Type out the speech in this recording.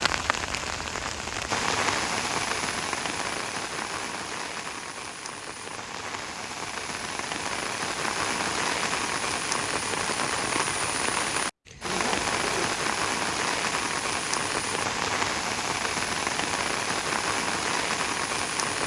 (no speech)